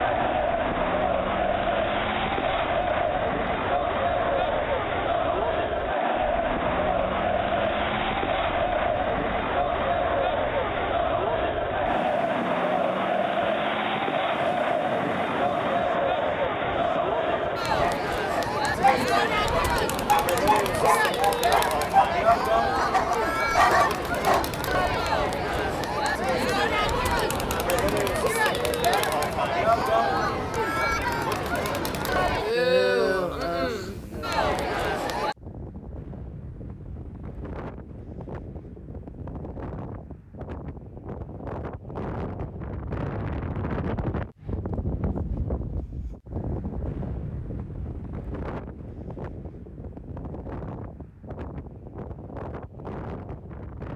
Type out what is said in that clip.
(no speech)